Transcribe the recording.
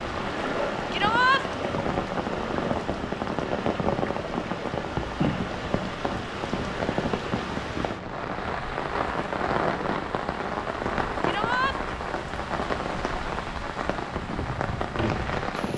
Get off!